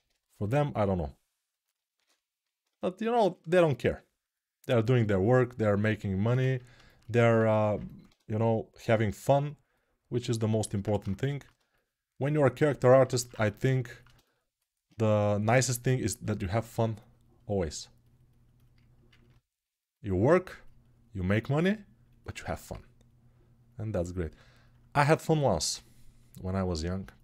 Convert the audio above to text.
For them, I don't know. But, you know, they don't care. They're doing their work, they're making money, they're, you know, having fun, which is the most important thing. When you're a character artist, I think the nicest thing is that you have fun always. You work, you make money, but you have fun. And that's great. I had fun once when I was young.